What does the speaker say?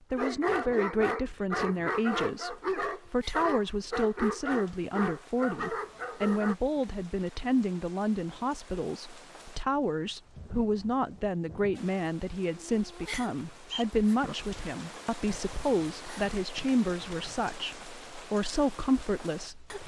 There was no very great difference in their ages, for Towers was still considerably under 40, and when Bold had been attending the London hospitals, Towers, who was not then the great man that he had since become, had been much with him. Not be supposed that his chambers were such, or so comfortless,